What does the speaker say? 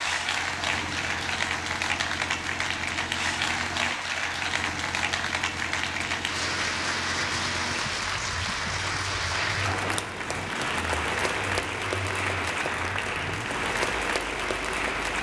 (no speech)